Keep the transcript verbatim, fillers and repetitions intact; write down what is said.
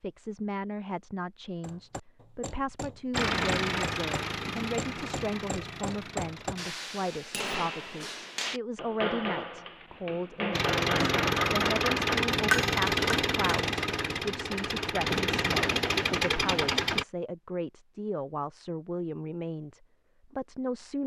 Fix's manner had not changed, but Passepartout was very reserved and ready to strangle his former friend on the slightest provocation. It was already night, cold and cold, the heavens being overcast with clouds, which seemed to threaten snow. It was a power to say a great deal while Sir William remained, but no sooner